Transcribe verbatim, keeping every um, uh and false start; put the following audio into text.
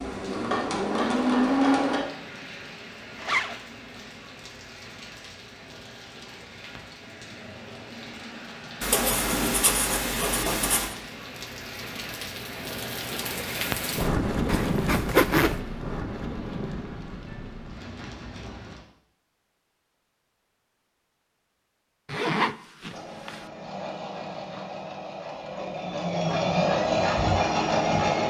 (no speech)